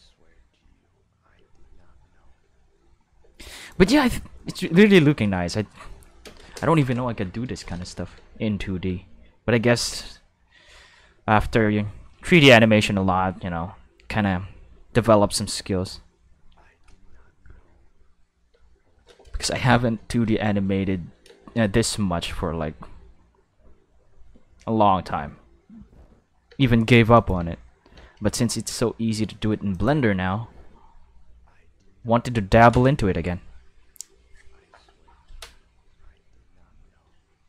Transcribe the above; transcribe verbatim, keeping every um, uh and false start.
But yeah, I th it's really looking nice. I I don't even know I could do this kind of stuff in two D. But I guess after three D animation a lot, you know, kind of develop some skills. Because I haven't two D animated uh, this much for like a long time. Even gave up on it. But since it's so easy to do it in Blender now, wanted to dabble into it again.